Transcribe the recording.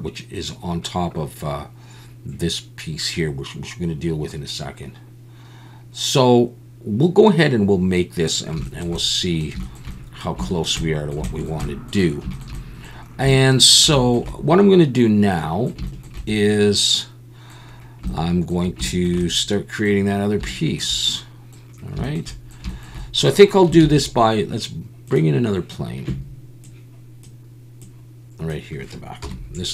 which is on top of this piece here, which we're going to deal with in a second. So we'll go ahead and we'll make this, and we'll see how close we are to what we want to do. And so what I'm going to do now is I'm going to start creating that other piece. All right. So I think I'll do this by, let's bring in another plane right here at the back. This